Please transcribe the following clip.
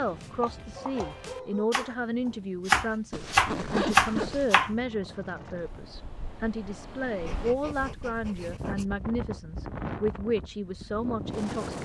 crossed the sea in order to have an interview with Francis and to concert measures for that purpose, and to display all that grandeur and magnificence with which he was so much intoxicated.